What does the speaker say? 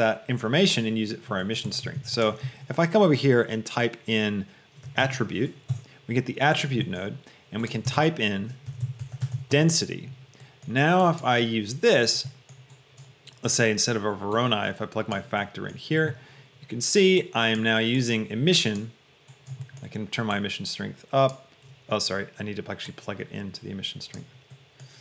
that information and use it for our emission strength. So if I come over here and type in attribute, we get the attribute node, and we can type in density. Now if I use this, let's say instead of a Voronoi, if I plug my factor in here, you can see I am now using emission. I can turn my emission strength up. Oh, sorry, I need to actually plug it into the emission strength.